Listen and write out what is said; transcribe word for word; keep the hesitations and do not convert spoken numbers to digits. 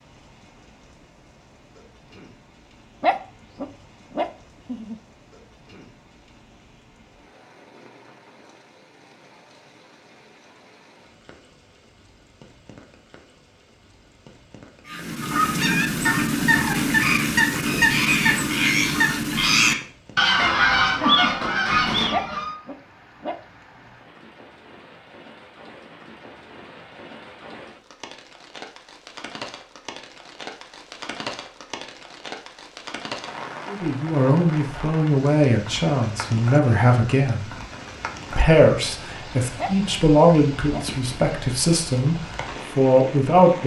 You are only throwing away a chance you'll never have again. Pairs, if each belonging to its respective system, for without